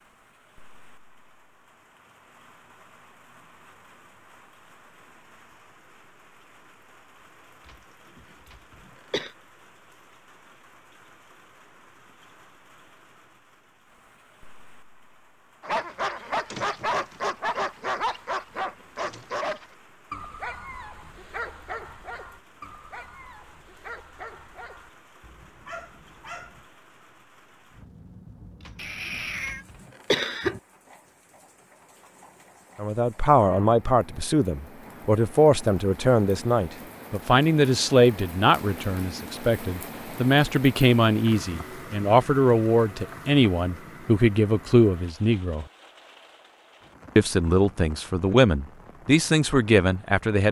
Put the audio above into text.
And without power on my part to pursue them, or to force them to return this night. But finding that his slave did not return as expected, the master became uneasy, and offered a reward to anyone who could give a clue of his Negro. Gifts and little things for the women. These things were given after they had